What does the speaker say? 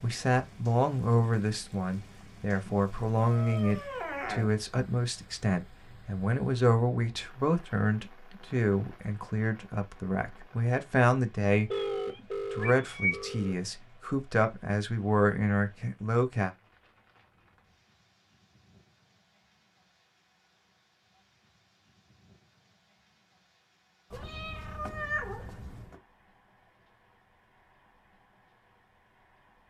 We sat long over this one, therefore prolonging it to its utmost extent, and when it was over we both turned to and cleared up the wreck. We had found the day dreadfully tedious, cooped up as we were in our low cabin.